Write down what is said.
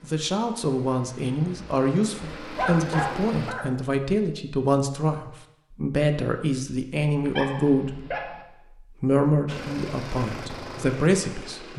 The shouts of one's enemies are useful and give point and vitality to one's triumph. Better is the enemy of good, murmured he apart. The precipice